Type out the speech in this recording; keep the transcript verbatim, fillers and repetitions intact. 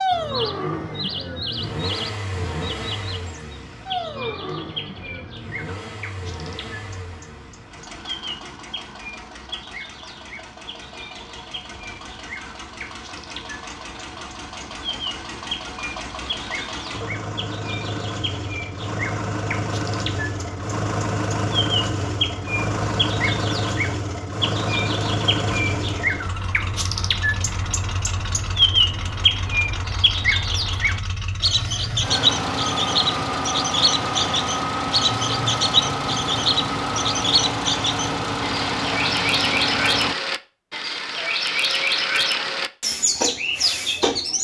(no speech)